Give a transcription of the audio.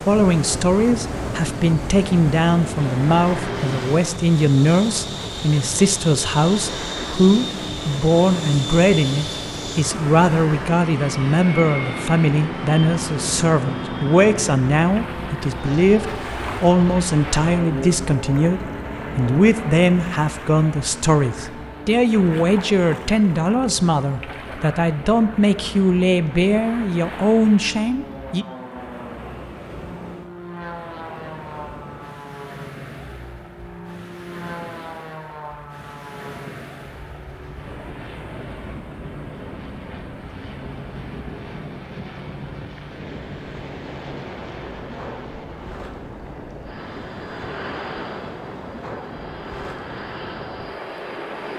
Following stories have been taken down from the mouth of a West Indian nurse in his sister's house who, born and bred in it, is rather regarded as a member of the family than as a servant. Wakes are now, it is believed, almost entirely discontinued, and with them have gone the stories. Dare you wager $10, mother, that I don't make you lay bare your own shame?